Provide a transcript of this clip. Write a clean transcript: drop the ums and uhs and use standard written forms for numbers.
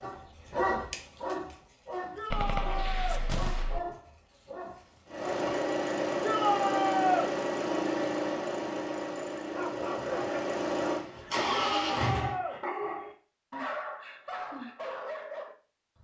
(no speech)